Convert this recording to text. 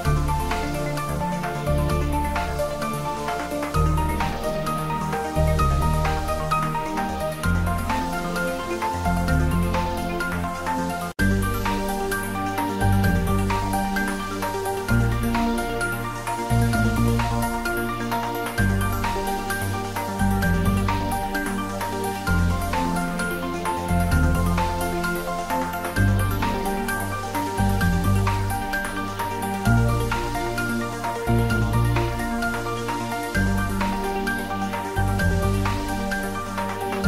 (no speech)